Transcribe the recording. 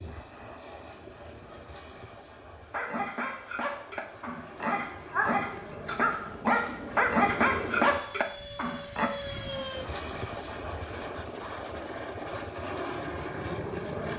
(no speech)